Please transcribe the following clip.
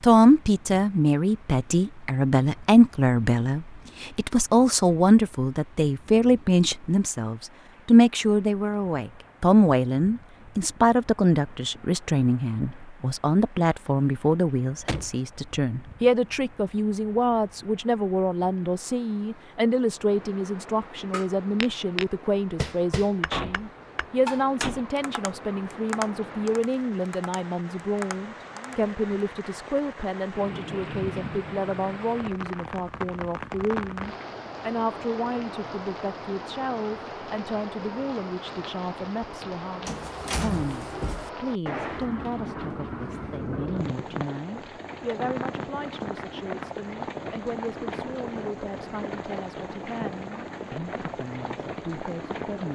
Tom, Peter, Mary, Patty, Arabella, and Clarabella. It was all so wonderful that they fairly pinched themselves to make sure they were awake. Tom Whalen, in spite of the conductor's restraining hand, was on the platform before the wheels had ceased to turn. He had a trick of using words which never were on land or sea, and illustrating his instruction or his admonition with the quaintest phraseology. He has announced his intention of spending 3 months of the year in England and 9 months abroad. Campany lifted his quill pen and pointed to a case of big leather-bound volumes in the far corner of the room. And after a while he took the book back to its shelf and turned to the wall on which the chart and maps were hung. Tom, please don't let us talk of this thing anymore tonight. We are very much obliged, Mr. Chilston, and when he has been sworn he will perhaps kindly tell us what he can.